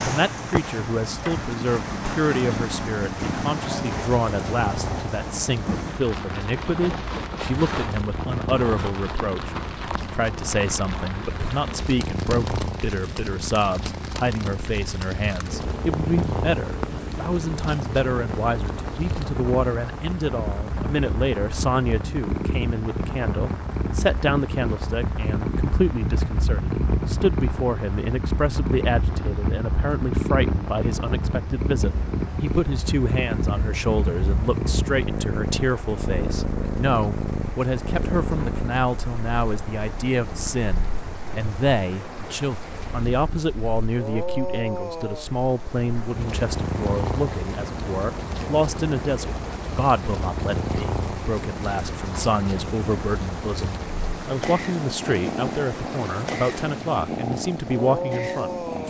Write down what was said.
And that creature who has still preserved the purity of her spirit, unconsciously drawn at last into that sink of filth and iniquity, she looked at him with unutterable reproach. She tried to say something, but could not speak and broke into bitter, bitter sobs, hiding her face in her hands. It would be better, 1,000 times better and wiser, to leap into the water and end it all. A minute later Sónya too came in with the candle, set down the candlestick, and, completely disconcerted, stood before him inexpressibly agitated and apparently frightened by his unexpected visit. He put his 2 hands on her shoulders and looked straight into her tearful face. "No, what has kept her from the canal till now is the idea of sin, and they, the children." On the opposite wall near the acute angle stood a small plain wooden chest of drawers looking, as it were, lost in a desert. "God will not let it be," broke at last from Sónya's overburdened bosom. "I was walking in the street, out there at the corner, about 10 o'clock, and he seemed to be walking in front.